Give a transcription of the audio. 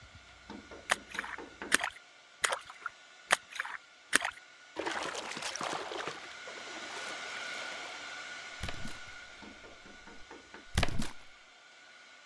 (no speech)